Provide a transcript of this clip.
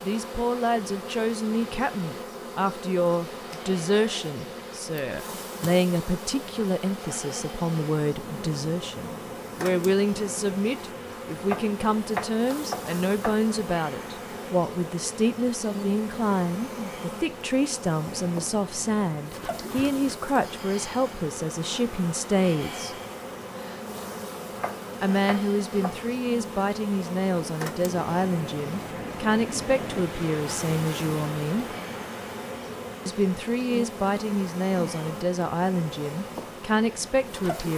These poor lads have chosen new captains after your desertion, sir, laying a particular emphasis upon the word desertion. We're willing to submit if we can come to terms and no bones about it. What with the steepness of the incline, the thick tree stumps and the soft sand, he and his crutch were as helpless as a ship in stays. A man who has been 3 years biting his nails on a desert island, Jim, can't expect to appear as sane as you or me. He's been 3 years biting his nails on a desert island, Jim, can't expect to appear